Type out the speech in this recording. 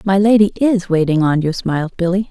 "My lady is waiting on you," smiled Billy.